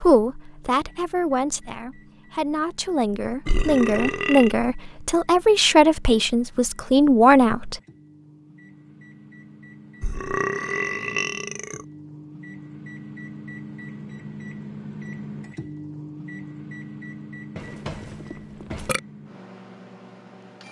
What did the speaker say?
who, that ever went there, had not to linger, till every shred of patience was clean worn out.